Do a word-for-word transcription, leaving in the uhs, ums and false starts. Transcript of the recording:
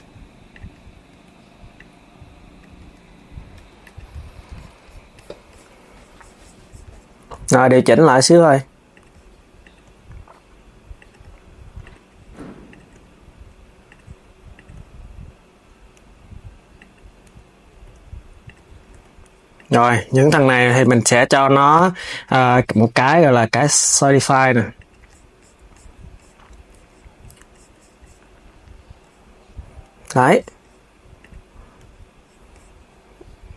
Rồi điều chỉnh lại xíu thôi. Rồi những thằng này thì mình sẽ cho nó à, một cái gọi là cái solidify nè. Đấy.